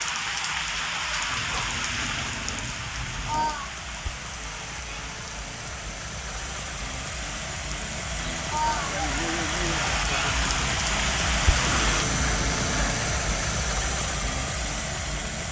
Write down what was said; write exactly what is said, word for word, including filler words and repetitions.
(no speech)